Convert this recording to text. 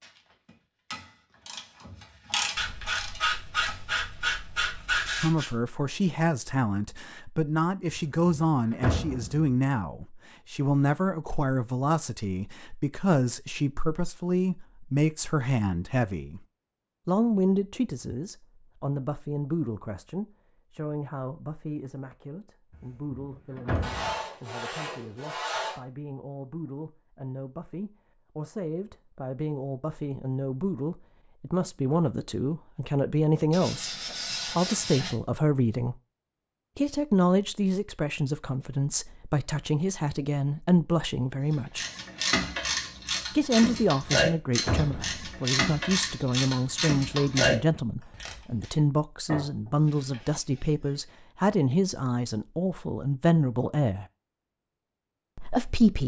Some of her, for she has talent, but not if she goes on as she is doing now. She will never acquire velocity because she purposely makes her hand heavy. Long-winded treatises on the Buffy and Boodle question, showing how Buffy is immaculate and Boodle villainous, and how the country is lost by being all Boodle and no Buffy, or saved by being all Buffy and no Boodle. It must be one of the two, and cannot be anything else. All the staple of her reading. Kit acknowledged these expressions of confidence by touching his hat again and blushing very much. Kit entered the office in a great tremor, for he was not used to going among strange ladies and gentlemen, and the tin boxes and bundles of dusty papers had in his eyes an awful and venerable air. Of P.P.